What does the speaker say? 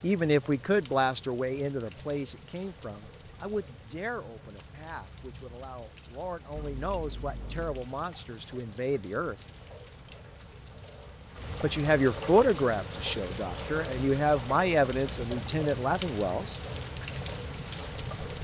Even if we could blast our way into the place it came from, I wouldn't dare open a path which would allow Lord only knows what terrible monsters to invade the Earth. But you have your photograph to show, Doctor, and you have my evidence of Lieutenant Leffingwell's.